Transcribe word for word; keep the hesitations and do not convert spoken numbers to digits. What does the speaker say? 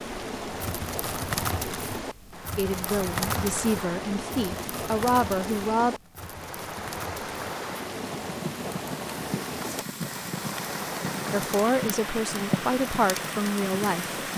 Villain, deceiver, and thief, a robber who robbed therefore is a person quite apart from real life.